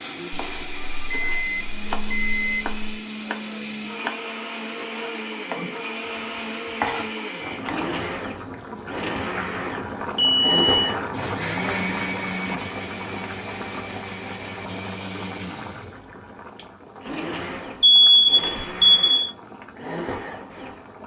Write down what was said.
(no speech)